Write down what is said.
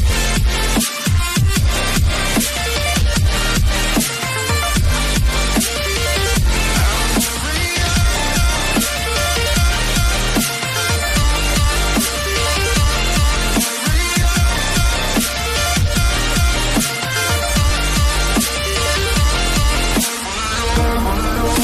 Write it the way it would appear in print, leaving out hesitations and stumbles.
(no speech)